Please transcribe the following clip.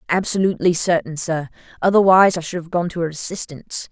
"Absolutely certain, sir. Otherwise I should have gone to her assistance.